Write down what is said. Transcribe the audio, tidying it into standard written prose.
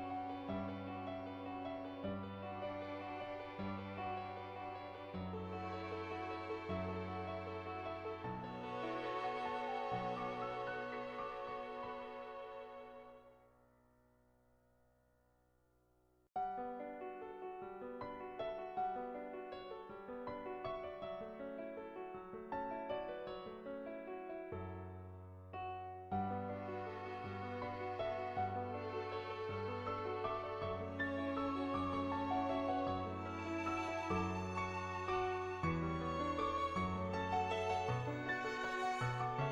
(no speech)